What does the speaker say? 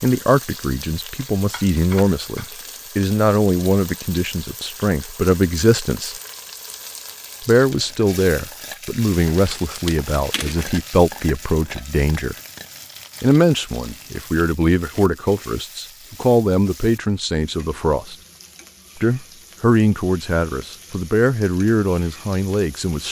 In the Arctic regions, people must eat enormously. It is not only one of the conditions of strength, but of existence. Bear was still there, but moving restlessly about as if he felt the approach of danger. An immense one, if we are to believe horticulturists, who call them the patron saints of the frost. Hurrying towards Hatteras, for the bear had reared on his hind legs and was